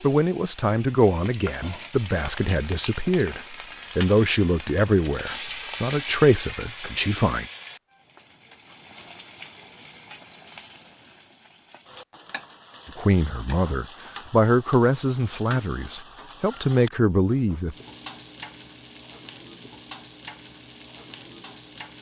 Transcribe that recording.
But when it was time to go on again, the basket had disappeared, and though she looked everywhere, not a trace of it could she find. The queen, her mother, by her caresses and flatteries, helped to make her believe that